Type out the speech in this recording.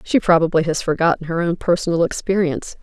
She probably has forgotten her own personal experience.